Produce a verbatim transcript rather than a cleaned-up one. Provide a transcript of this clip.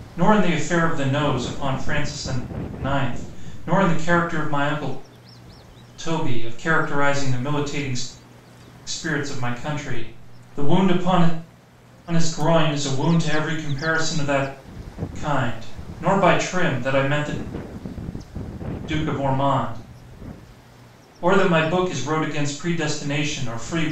nor in the affair of the nose upon Francis the Ninth, nor in the character of my uncle Toby, of characterizing the militating spirits of my country. The wound upon his groin is a wound to every comparison of that kind, nor by Trim that I meant the Duke of Ormond, or that my book is wrote against predestination or free